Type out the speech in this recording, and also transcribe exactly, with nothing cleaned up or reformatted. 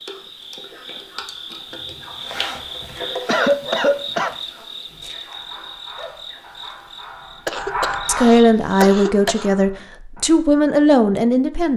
Skylar and I will go together, two women alone and independent.